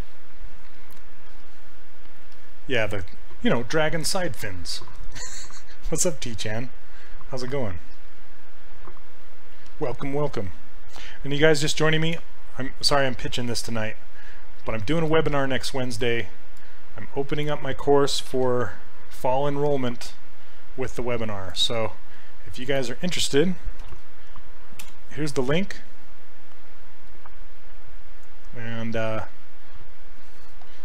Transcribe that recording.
Yeah, the, dragon side fins. What's up, T-Chan? How's it going? Welcome, welcome. And you guys just joining me, I'm sorry I'm pitching this tonight, but I'm doing a webinar next Wednesday. I'm opening up my course for fall enrollment with the webinar. So if you guys are interested, here's the link. And